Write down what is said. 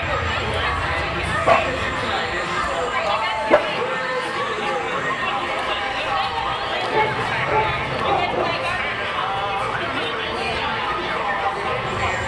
(no speech)